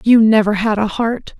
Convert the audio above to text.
You never had a heart.